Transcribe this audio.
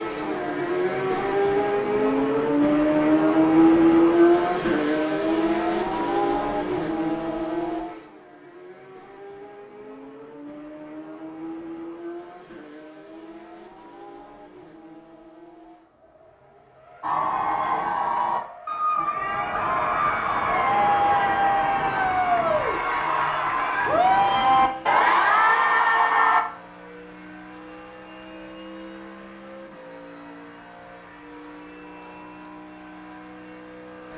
(no speech)